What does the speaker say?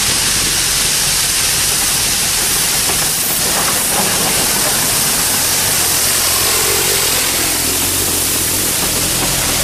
(no speech)